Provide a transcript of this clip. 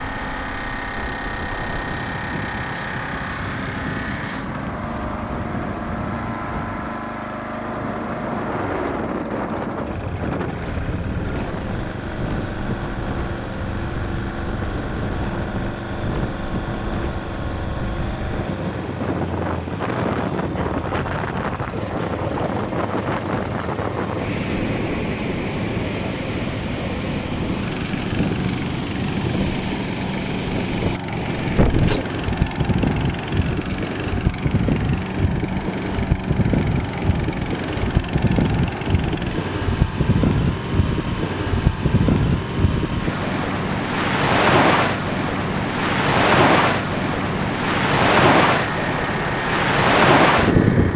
(no speech)